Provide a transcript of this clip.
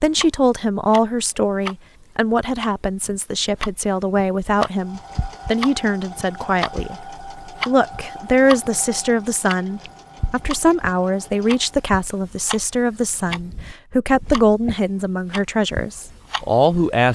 Then she told him all her story and what had happened since the ship had sailed away without him. Then he turned and said quietly, "Look, there is the Sister of the Sun." After some hours, they reached the castle of the Sister of the Sun, who kept the golden hens among her treasures. All who asked